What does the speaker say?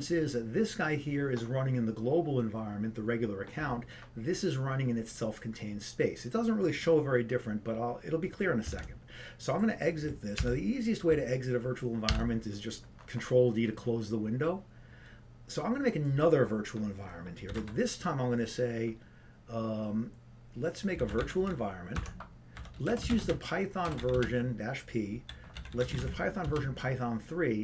is that this guy here is running in the global environment, the regular account. This is running in its self-contained space. It doesn't really show very different, but it'll be clear in a second. So I'm going to exit this. Now the easiest way to exit a virtual environment is just Control-D to close the window. So I'm going to make another virtual environment here, but this time I'm going to say, let's make a virtual environment. Let's use the Python version -P. Let's use the Python version Python 3.